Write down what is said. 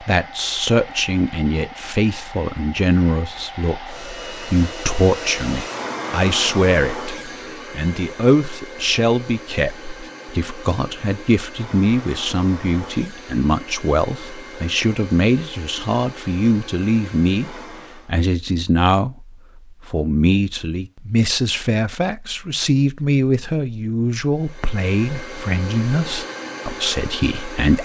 that searching and yet faithful and generous look. You torture me, I swear it, and the oath shall be kept. If God had gifted me with some beauty and much wealth, I should have made it as hard for you to leave me as it is now for me to leave. Mrs. Fairfax received me with her usual plain friendliness, said he, and